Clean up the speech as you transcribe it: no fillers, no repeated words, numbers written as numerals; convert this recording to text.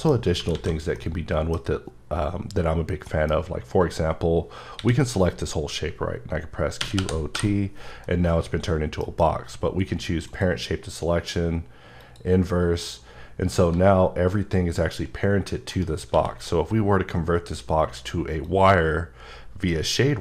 also additional things that can be done with it that I'm a big fan of. Like, for example, we can select this whole shape, right? And I can press QOT, and now it's been turned into a box. But we can choose parent shape to selection, inverse, and so now everything is actually parented to this box. So if we were to convert this box to a wire via shade